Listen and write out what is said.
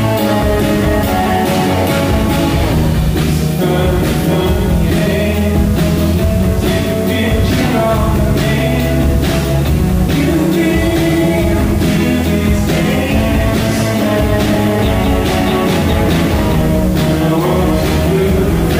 (no speech)